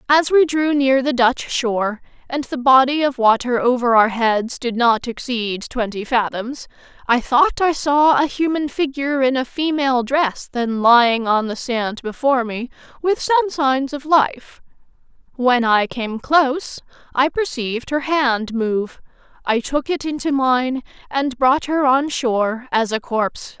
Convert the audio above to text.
As we drew near the Dutch shore, and the body of water over our heads did not exceed 20 fathoms, I thought I saw a human figure in a female dress then lying on the sand before me, with some signs of life. When I came close, I perceived her hand move. I took it into mine, and brought her on shore as a corpse.